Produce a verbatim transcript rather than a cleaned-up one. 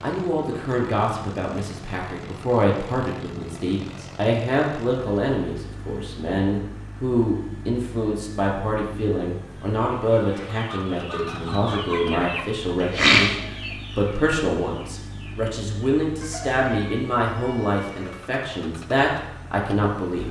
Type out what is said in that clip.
I knew all the current gossip about Missus Packard before I parted with Miss Davies. I have political enemies, of course, men who, influenced by party feeling, are not above attacking methods and possibly my official reputation, but personal ones. Wretches willing to stab me in my home life and affections, that I cannot believe.